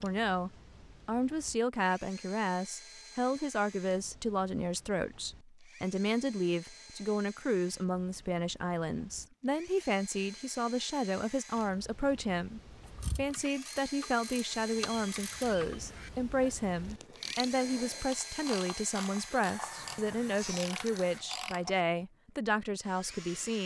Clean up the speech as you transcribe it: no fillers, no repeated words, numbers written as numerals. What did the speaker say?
Cornell, armed with steel cap and cuirass, held his arquebus to Laudonniere's throat, and demanded leave to go on a cruise among the Spanish islands. Then he fancied he saw the shadow of his arms approach him, fancied that he felt these shadowy arms enclose, embrace him, and that he was pressed tenderly to someone's breast, with an opening through which, by day, the doctor's house could be seen.